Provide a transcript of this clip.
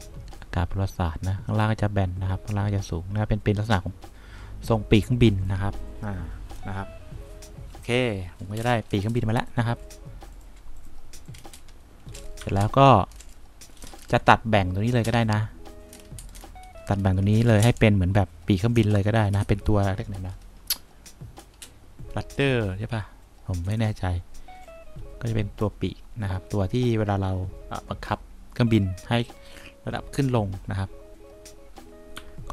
อากาศประวัติศาสตร์นะข้างล่างก็จะแบนนะครับข้างล่างก็จะสูงนะเป็นลักษณะของทรงปีกเครื่องบินนะครับนะครับโอเคผมก็จะได้ปีกเครื่องบินมาแล้วนะครับเสร็จแล้วก็จะตัดแบ่งตรงนี้เลยก็ได้นะตัดแบ่งตรงนี้เลยให้เป็นเหมือนแบบปีกเครื่องบินเลยก็ได้นะเป็นตัวเรียกไหนนะรัดเดอร์ใช่ปะผมไม่แน่ใจก็จะเป็นตัวปีกนะครับตัวที่เวลาเราบังคับเครื่องบินให้ระดับขึ้นลงนะครับ